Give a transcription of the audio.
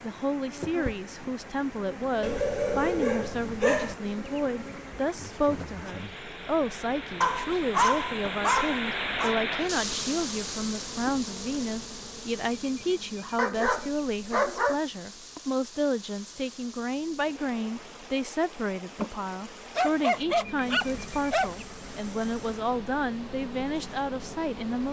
The holy Ceres, whose temple it was, finding her so religiously employed, thus spoke to her: "O Psyche, truly worthy of our pity, though I cannot shield you from the frowns of Venus, yet I can teach you how best to allay her displeasure." Most diligent, taking grain by grain, they separated the pile, sorting each kind to its parcel, and when it was all done they vanished out of sight in a moment.